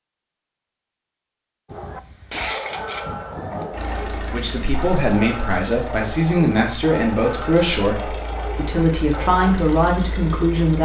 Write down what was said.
which the people had made prize of by seizing the master and boat's crew ashore. Utility of trying to arrive at a conclusion without